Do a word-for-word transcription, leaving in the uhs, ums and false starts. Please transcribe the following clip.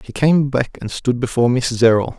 He came back and stood before Miss Zerrel.